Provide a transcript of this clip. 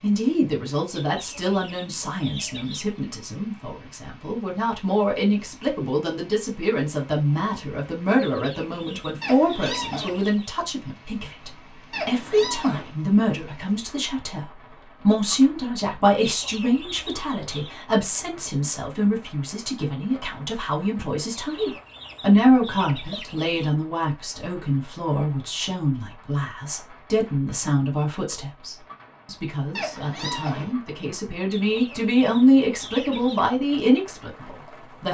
Indeed, the results of that still unknown science known as hypnotism, for example, were not more inexplicable than the disappearance of the matter of the murderer at the moment when 4 persons were within touch of him. Think of it. Every time the murderer comes to the chateau, Monsieur Darzac, by a strange fatality, absents himself and refuses to give any account of how he employs his time. A narrow carpet laid on the waxed oaken floor, which shone like glass, deadened the sound of our footsteps. Because, at the time, the case appeared to me to be only explicable by the inexplicable.